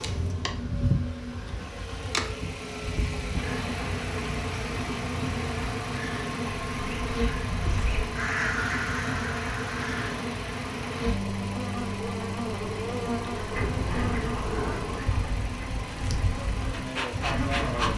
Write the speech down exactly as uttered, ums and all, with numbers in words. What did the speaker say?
(no speech)